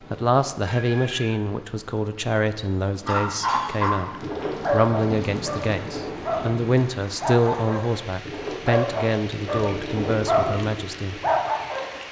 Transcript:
At last the heavy machine, which was called a chariot in those days, came out, rumbling against the gates, and the Winter, still on horseback, bent again to the door to converse with Her Majesty.